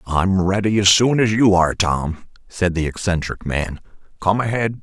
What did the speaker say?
"I'm ready as soon as you are, Tom," said the eccentric man. "Come ahead."